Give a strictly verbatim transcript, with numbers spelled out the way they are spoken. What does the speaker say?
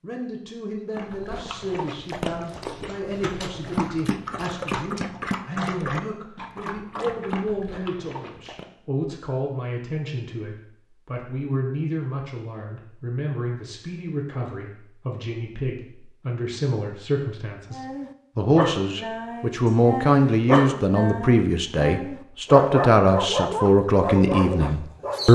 Render to him then the last service you can, by any possibility, ask of you, and your work will be all the more meritorious. Oates called my attention to it, but we were neither much alarmed, remembering the speedy recovery of Jimmy Pigg under similar circumstances. The horses, which were more kindly used than on the previous day, stopped at our house at four o'clock in the evening.